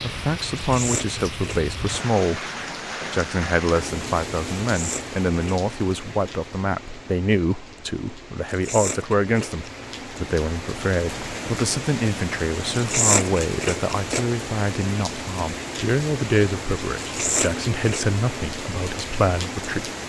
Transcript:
The facts upon which his hopes were based were small. Jackson had less than 5,000 men, and in the north he was wiped off the map. They knew, too, of the heavy odds that were against them, but they weren't prepared. But the Southern infantry was so far away that the artillery fire did not harm. During all the days of preparation, Jackson had said nothing about his plan of retreat.